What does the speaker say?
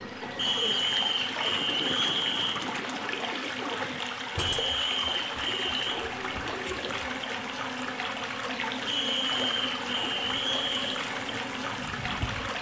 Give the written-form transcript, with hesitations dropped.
(no speech)